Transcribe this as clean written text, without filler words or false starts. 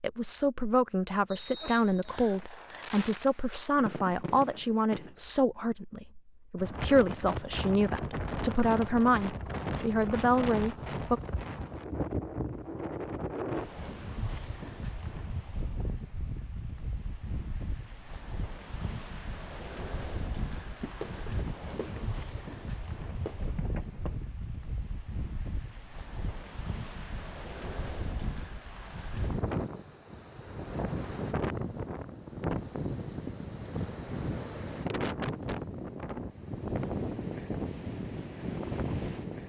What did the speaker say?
It was so provoking to have her sit down in the cold, and to so personify all that she wanted so ardently. It was purely selfish, she knew that, to put out of her mind. She heard the bell ring, but...